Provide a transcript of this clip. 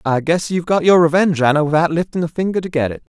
I guess you've got your revenge, Anna, without lifting a finger to get it.